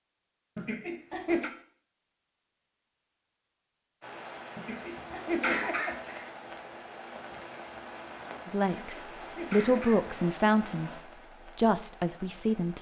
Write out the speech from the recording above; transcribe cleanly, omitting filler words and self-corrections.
Lakes, little brooks and fountains, just as we see them